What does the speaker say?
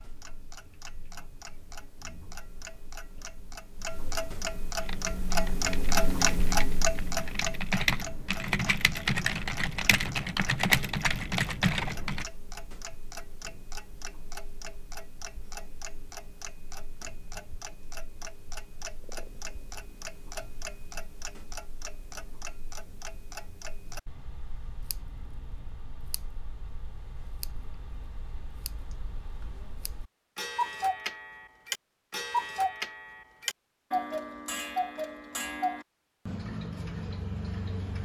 (no speech)